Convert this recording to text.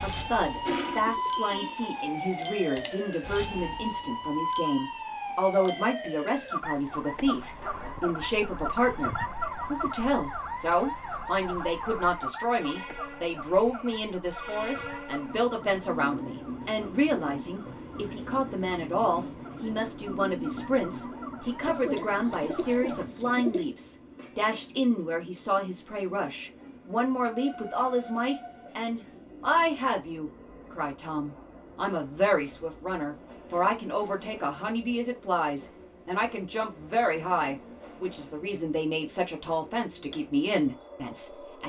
A thud, fast-flying feet in his rear didn't divert him an instant from his game. Although it might be a rescue party for the thief, in the shape of a partner. Who could tell? So, finding they could not destroy me, they drove me into this forest and built a fence around me. And realizing, if he caught the man at all, he must do one of his sprints, he covered the ground by a series of flying leaps, dashed in where he saw his prey rush. One more leap with all his might, and "I have you," cried Tom. "I'm a very swift runner, for I can overtake a honeybee as it flies, and I can jump very high, which is the reason they made such a tall fence to keep me in. Fence.